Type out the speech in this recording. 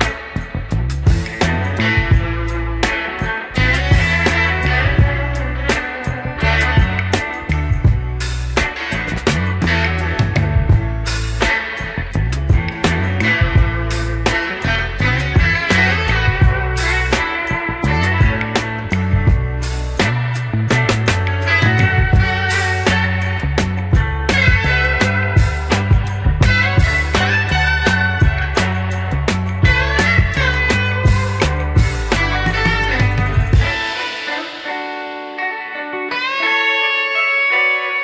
(no speech)